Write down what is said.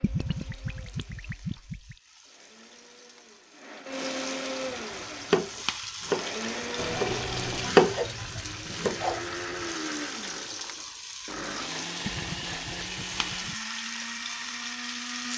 (no speech)